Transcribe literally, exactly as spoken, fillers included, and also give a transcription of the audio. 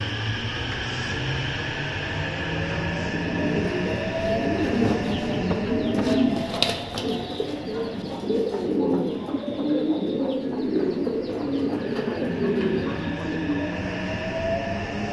(no speech)